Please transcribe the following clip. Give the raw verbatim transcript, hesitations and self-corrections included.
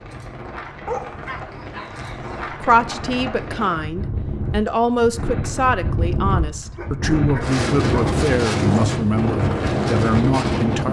Crotchety but kind, and almost quixotically honest. For true of the good work there, you must remember that are not entirely